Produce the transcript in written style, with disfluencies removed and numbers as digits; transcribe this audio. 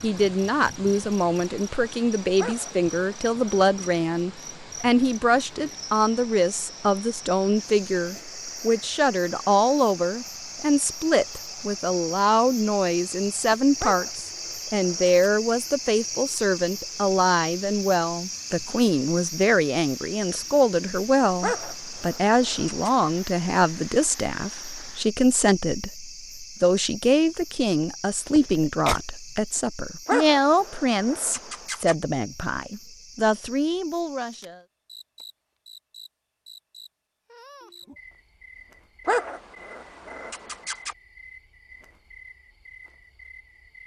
He did not lose a moment in pricking the baby's finger till the blood ran, and he brushed it on the wrists of the stone figure, which shuddered all over and split with a loud noise in 7 parts, and there was the faithful servant alive and well. The queen was very angry and scolded her well, but as she longed to have the distaff, she consented, though she gave the king a sleeping draught at supper. "Now, Prince," said the magpie, "the 3 bulrushes."